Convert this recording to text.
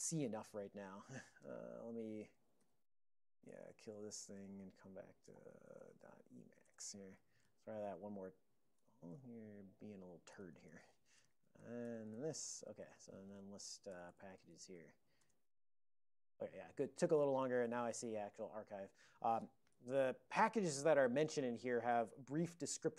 see enough right now. Let me kill this thing and come back to .emax here. Let's try that one more. Oh, you're being a little turd here. And this, okay, so then list packages here. Okay, yeah, good. Took a little longer, and now I see actual archive. The packages that are mentioned in here have brief descriptions